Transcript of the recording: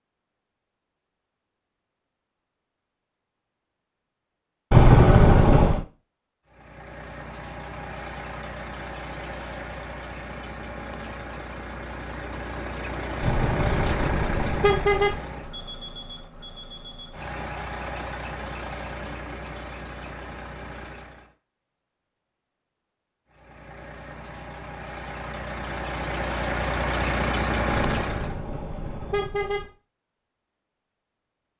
(no speech)